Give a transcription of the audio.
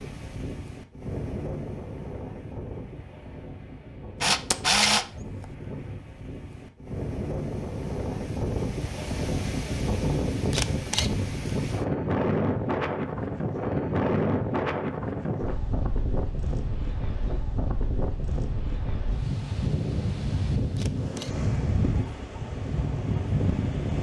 (no speech)